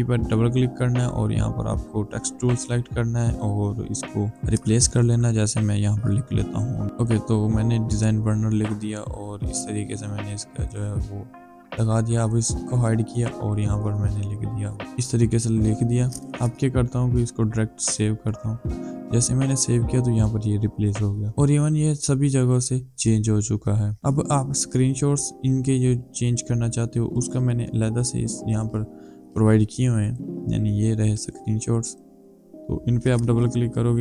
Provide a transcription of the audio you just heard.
पर double click करना है और यहाँ पर आपको टेक्स्ट टूल सेलेक्ट करना है और इसको रिप्लेस कर लेना, जैसे मैं यहाँ पर लिख लेता हूँ। ओके, तो मैंने डिज़ाइन बर्नर लिख दिया और इस तरीके से मैंने इसका जो है वो लगा दिया। अब इसको हाइड किया और यहाँ पर मैंने लिख दिया, इस तरीके से लिख दिया। अब क्या करता हूँ कि इसको डायरेक्ट सेव करता हूँ। जैसे मैंने सेव किया तो यहाँ पर ये रिप्लेस हो गया और इवन ये सभी जगहों से चेंज हो चुका है। अब आप स्क्रीनशॉट्स इनके जो चेंज करना चाहते हो उसका मैंने अलग से यहाँ पर प्रोवाइड किए हुए हैं, यानी ये रहे स्क्रीनशॉट्स। तो इन पे आप डबल क्लिक करोगे